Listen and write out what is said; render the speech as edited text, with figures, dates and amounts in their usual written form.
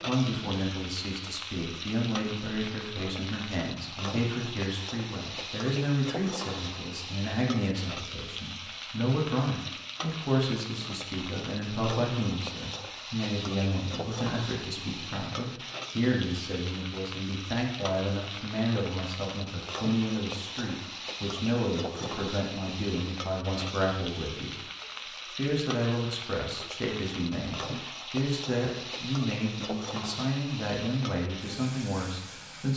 Long before language ceased to speak, the young lady buried her face in her hands and gave her tears free way. "There is no retreat," said Nicholas, in an agony of supplication. "No, what rhyme? What course is this you speak of, and impelled by whom, sir?" demanded the young man, with an effort to speak proudly. "Hear me," said Nicholas, "and be thankful I have enough command over myself not to fling you into the street, which no oath could prevent my doing if I once grappled with you. Fears that I will express, shape as you may, fears that you may be consigning that young lady to something worse than